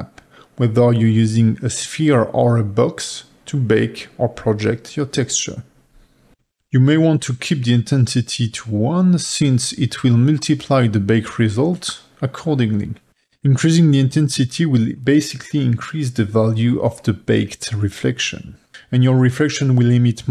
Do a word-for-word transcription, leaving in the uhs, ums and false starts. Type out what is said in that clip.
whether you're using a sphere or a box to bake or project your texture. You may want to keep the intensity to one since it will multiply the bake result accordingly. Increasing the intensity will basically increase the value of the baked reflection, and your reflection will emit